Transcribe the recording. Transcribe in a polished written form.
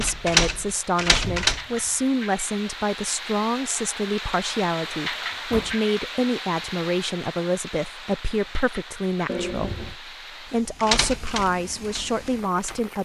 Miss Bennet's astonishment was soon lessened by the strong sisterly partiality which made any admiration of Elizabeth appear perfectly natural, and all surprise was shortly lost in